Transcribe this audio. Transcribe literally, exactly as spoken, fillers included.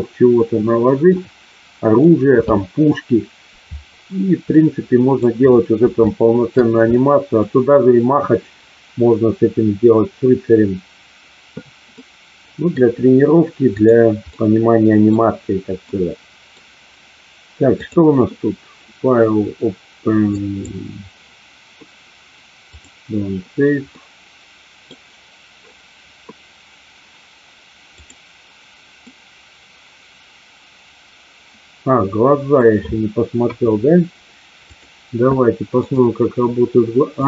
чего-то наложить, оружие, там пушки. И в принципе можно делать уже прям полноценную анимацию, а то даже и махать можно с этим сделать, с рыцарем. Ну, для тренировки, для понимания анимации, так сказать. Так, что у нас тут? Файл open. Don't save. А, глаза я еще не посмотрел, да? Давайте посмотрим, как работают глаза.